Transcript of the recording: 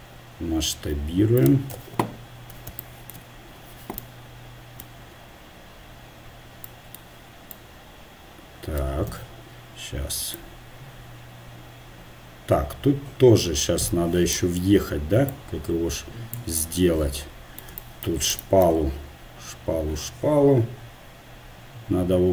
Масштабируем. Так, сейчас. Так, тут тоже сейчас надо еще въехать, да? Как его ж сделать? Тут шпалу. Надо